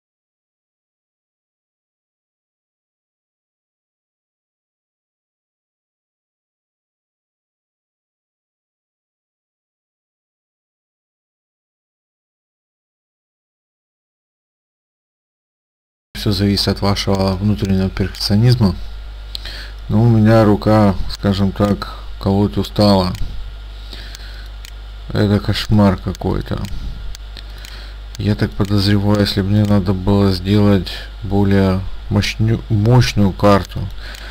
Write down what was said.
Все зависит от вашего внутреннего перфекционизма. Но у меня рука, скажем так, колоть устала. Это кошмар какой-то. Я так подозреваю, если бы мне надо было сделать более мощную карту,